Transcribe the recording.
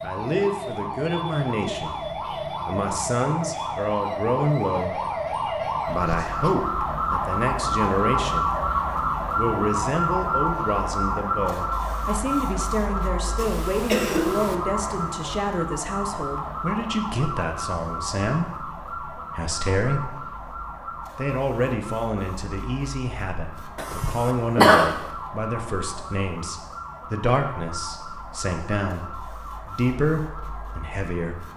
I live for the good of my nation, and my sons are all growing low, but I hope that the next generation will resemble old Rosin the bow. I seem to be staring there still, waiting for the blow destined to shatter this household. Where did you get that song, Sam? asked Harry. They had already fallen into the easy habit of calling one another by their first names. The darkness sank down, deeper and heavier.